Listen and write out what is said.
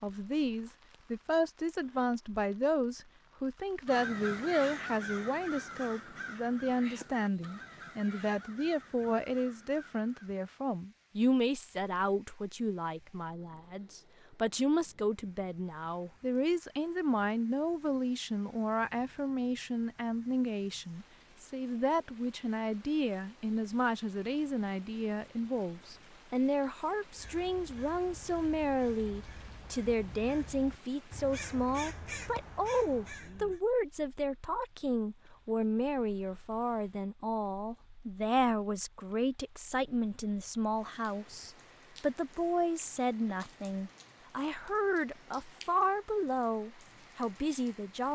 Of these, the first is advanced by those who think that the will has a wider scope than the understanding, and that therefore it is different therefrom. You may set out what you like, my lads, but you must go to bed now. There is in the mind no volition or affirmation and negation, save that which an idea, inasmuch as it is an idea, involves. And their harp strings rung so merrily, to their dancing feet so small, but oh, the words of their talking were merrier far than all. There was great excitement in the small house, but the boys said nothing. I heard afar below how busy the jolly